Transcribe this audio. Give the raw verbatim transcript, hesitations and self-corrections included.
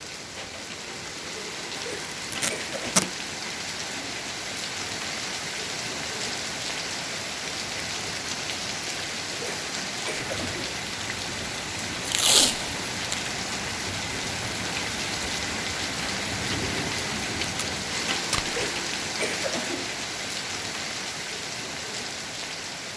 (no speech)